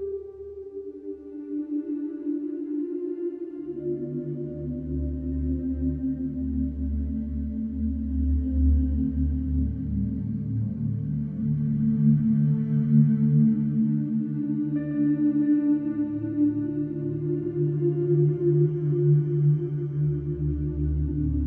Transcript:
(no speech)